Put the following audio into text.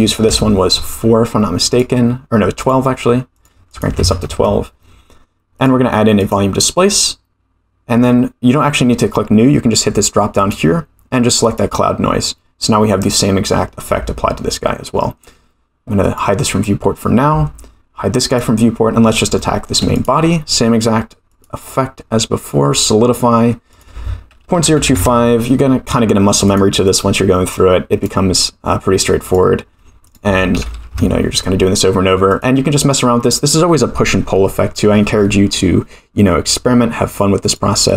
used for this one was 4, if I'm not mistaken, or no, 12 actually. Let's crank this up to 12. And we're going to add in a volume displace. And then you don't actually need to click new. You can just hit this drop down here and just select that cloud noise. So now we have the same exact effect applied to this guy as well. I'm going to hide this from viewport for now, hide this guy from viewport, and let's just attack this main body. Same exact effect as before, solidify, 0.025. You're going to kind of get a muscle memory to this once you're going through it. It becomes pretty straightforward. And you know, you're just kind of doing this over and over, and you can just mess around with this. This is always a push and pull effect too. I encourage you to, you know, experiment, have fun with this process.